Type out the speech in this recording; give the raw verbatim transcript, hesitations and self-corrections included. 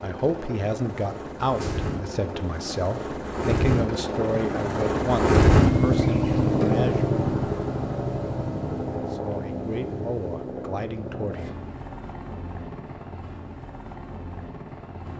"I hope he hasn't got out," I said to myself, thinking of a story I read once of a person in a menagerie who saw a great boa gliding toward him.